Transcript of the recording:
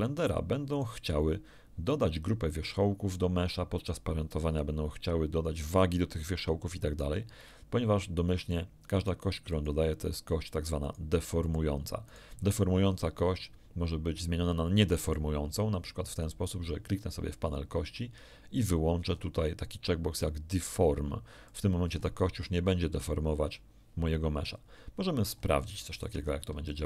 rendera będą chciały dodać grupę wierzchołków do mesha, podczas parentowania będą chciały dodać wagi do tych wierzchołków i tak dalej, ponieważ domyślnie każda kość, którą dodaję, to jest kość tak zwana deformująca. Deformująca kość może być zmieniona na niedeformującą, na przykład w ten sposób, że kliknę sobie w panel kości i wyłączę tutaj taki checkbox jak Deform. W tym momencie ta kość już nie będzie deformować mojego mesha. Możemy sprawdzić coś takiego, jak to będzie działało.